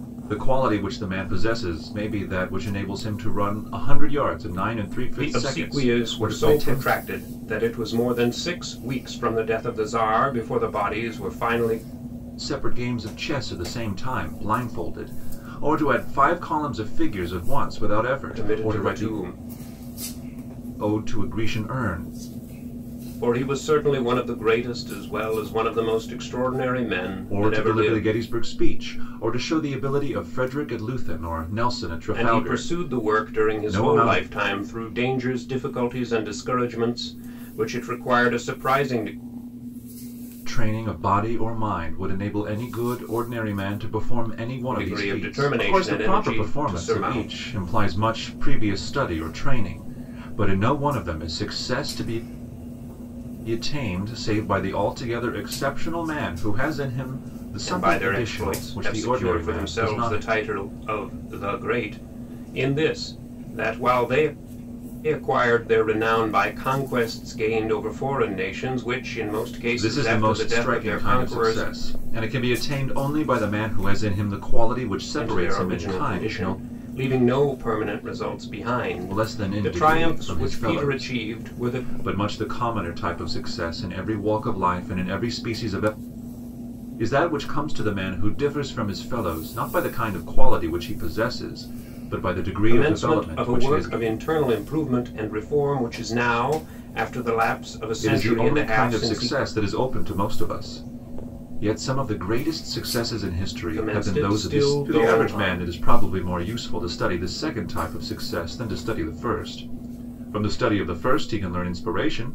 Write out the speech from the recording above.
The quality which the man possesses may be that which enables him to run 100 yards in 9 3/5 seconds. The obsequies were so protracted that it was more than 6 weeks from the death of the Tsar before the bodies were finally... Separate games of chess at the same time, blindfolded, or to add 5 columns of figures at once without effort, or to write the Ode to a Grecian Urn. For he was certainly one of the greatest as well as one of the most extraordinary men or that ever lived. Or to deliver the Gettysburg speech, or to show the ability of Frederick at Leuthen or Nelson at Trafalgar. And he pursued the work during his whole lifetime through dangers, difficulties, and discouragements, which it required a surprising training of body or mind would enable any good, ordinary man to perform any one of these feats. Of course, the proper performance of each implies much previous study or training, but in no one of them is success to be attained save by the altogether exceptional man who has in him the something additional which the ordinary for themselves does not. The title of the Great in this, that while they acquired their renown by conquests gained over foreign nations, which in most cases this is the most striking kind of success, and it can be attained only by the man who has in him the quality which separates him in kind, leaving no permanent results behind. Less than in the triumphs which Peter achieved were the... But much the commoner type of success in every walk of life and in every species of is that which comes to the man who differs from his fellows, not by the kind of quality which he possesses, but by the degree of development of a work of internal improvement and reform which is now, after the lapse of a century and a half, since success that is open to most of us. Yet some of the greatest successes in history have been those of this. To the average man, it is probably more useful to study the second type of success than to study the first. From the study of the first, he can learn inspiration,